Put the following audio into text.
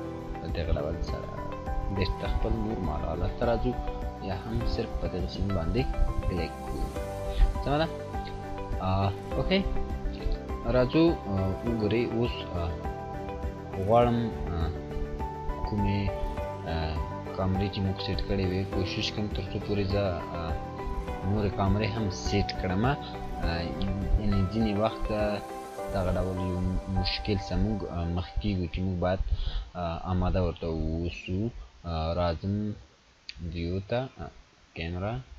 Tegelevät Västerskol nurmaalalla taraju ja han serppateli sin bandi pelekkuun. Samana okei. Raju uguri us warm Kumey कमरे की मुख set करे हुए कोशिश कम तरसो पूरे जा मोरे कमरे हम सेट करमा यानी जिन्हें वक्त दागड़ा वाली मुश्किल समूग मख्की गुटी मुग बात आमादा होता उसु राजन दियोता कैमरा